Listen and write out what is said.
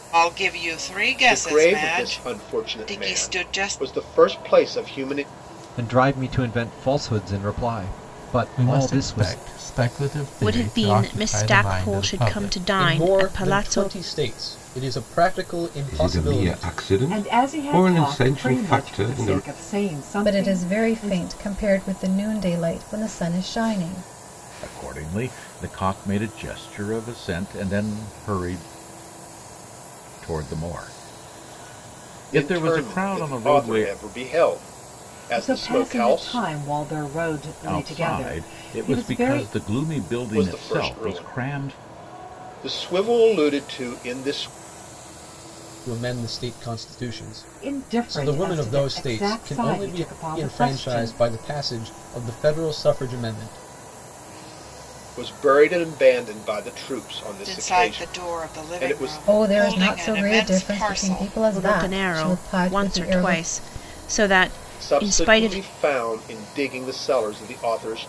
I'll give you 3 guesses, the grave Madge. Of this unfortunate Dickie man stood just was the first place of human... And drive me to invent falsehoods in reply. But all this was... Speculative would have been that Miss Stackpole should come to dine at Palazzo... 20 states. It is a practical impossibility. Is it a mere accident, and as he had or an essential factor in the... But it is very faint compared with the noonday light when the sun is shining. Accordingly, the cock made a gesture of assent and then hurried toward the moor. If there was a crowd on the roadway ever beheld, as the smokehouse time while their road lay together, it was because the gloomy building itself was crammed. The swivel alluded to in this to amend the state constitutions. So the women of those states can only be enfranchised by the passage of the federal suffrage amendment. Was buried and abandoned by the troops on this occasion. The door of the living room, oh, there is not so great a difference between people as that. An arrow once or twice, so that, in spite of found in digging the cellars of the author's